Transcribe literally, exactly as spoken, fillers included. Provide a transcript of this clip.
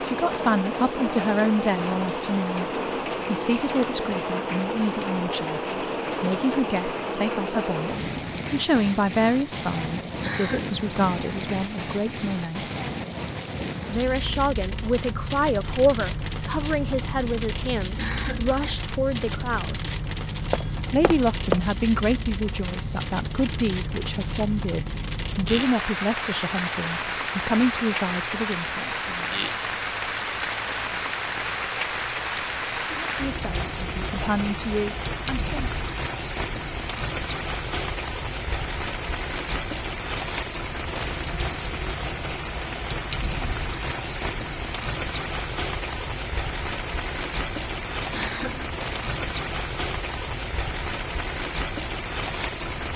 She got Fanny up into her own den one afternoon and seated her discreetly in an easy armchair, making her guest take off her bonnet and showing by various signs that the visit was regarded as one of great moment. Vereshchagin, with a cry of horror, covering his head with his hands, rushed toward the crowd. Lady Lufton had been greatly rejoiced at that good deed which her son did in giving up his Leicestershire hunting and coming to reside for the winter. She must be a very pleasant companion to you, and so